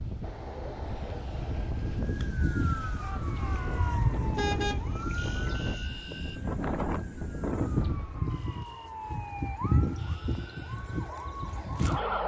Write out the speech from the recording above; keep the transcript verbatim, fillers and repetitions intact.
(no speech)